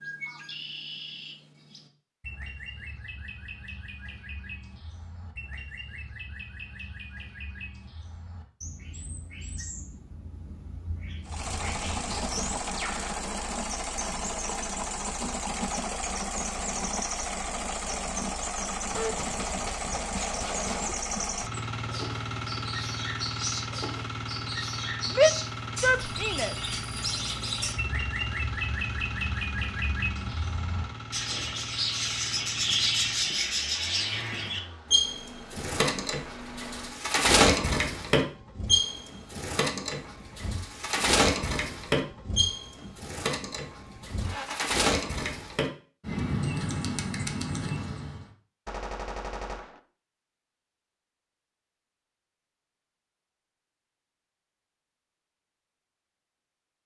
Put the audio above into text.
(no speech)